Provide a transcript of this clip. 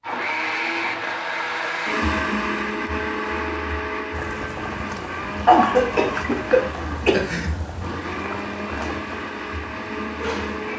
(no speech)